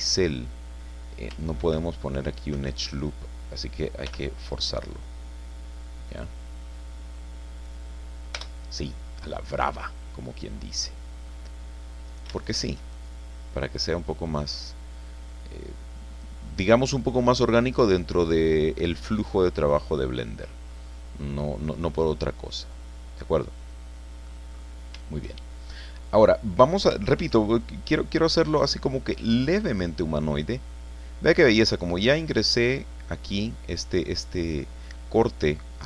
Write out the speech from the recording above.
pixel. No podemos poner aquí un edge loop, así que hay que forzarlo. ¿Ya? Sí, a la brava, como quien dice. Porque sí, para que sea un poco más, digamos un poco más orgánico dentro del flujo de trabajo de Blender. No por otra cosa. ¿De acuerdo? Muy bien. Ahora, vamos a, repito, quiero hacerlo así como que levemente humanoide. Vea qué belleza, como ya ingresé aquí este corte